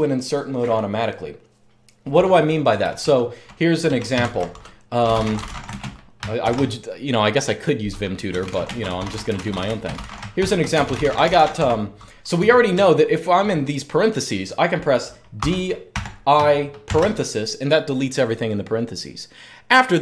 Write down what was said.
in insert mode automatically. What do I mean by that? So here's an example. I would, you know, I guess I could use Vim Tutor, but, you know, I'm just going to do my own thing. Here's an example here. I got, so we already know that if I'm in these parentheses, I can press DI parenthesis, and that deletes everything in the parentheses. After